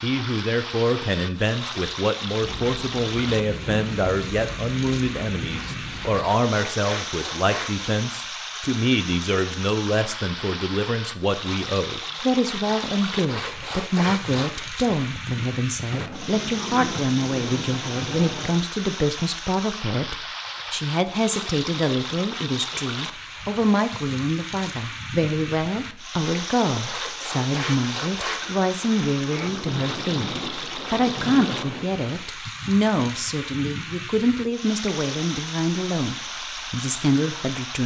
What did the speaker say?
He who therefore can invent with what more forcible we may offend our yet unwounded enemies, or arm ourselves with like defense, to me deserves no less than for deliverance what we owe. That is well and good, but Margaret, don't, for heaven's sake, let your heart run away with your head when it comes to the business part of it. She had hesitated a little, it is true, over Mike Will and the father. Very well, I will go, sighed Margaret, rising wearily to her feet. But I can't forget it. No, certainly, you couldn't leave Mr. Whalen behind alone. Mrs. Kendall had returned